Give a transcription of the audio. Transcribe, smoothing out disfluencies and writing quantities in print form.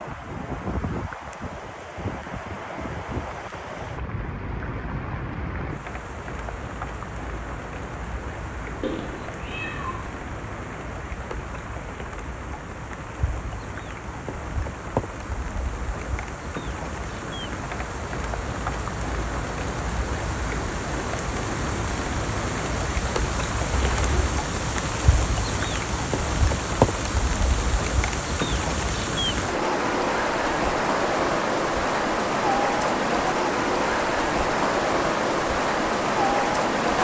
(no speech)